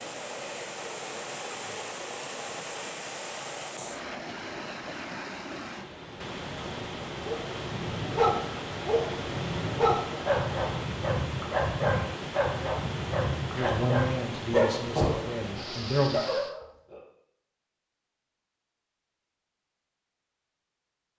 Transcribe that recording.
There's one man to be dismissed already. A girl got